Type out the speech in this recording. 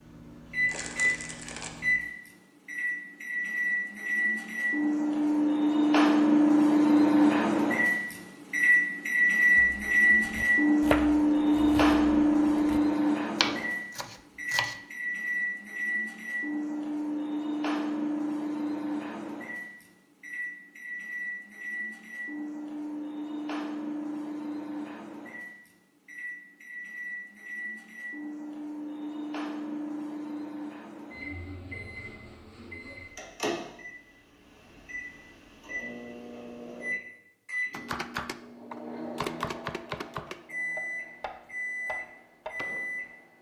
(no speech)